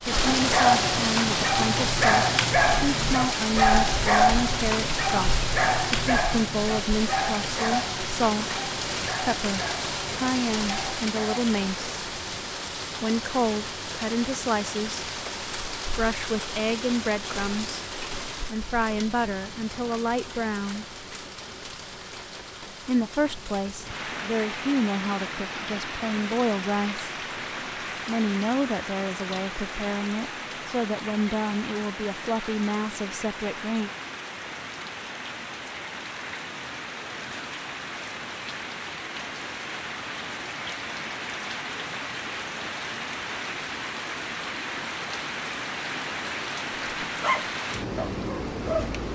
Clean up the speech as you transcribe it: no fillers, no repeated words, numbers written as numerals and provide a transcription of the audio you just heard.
The pan sauce pan with a bunch of sauce, 2 small onions, banana carrot chopped, a teaspoonful of minced parsley, salt, pepper, cayenne, and a little mace. When cold, cut into slices, brush with egg and bread crumbs, and fry in butter until a light brown. In the first place, very few know how to cook just plain boiled rice. Many know that there is a way of preparing it so that when done it will be a fluffy mass of separate grain.